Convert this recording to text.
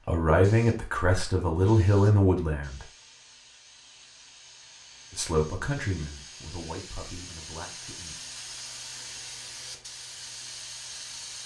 Arriving at the crest of a little hill in the woodland, the slope a countryman with a white puppy and a black kitten.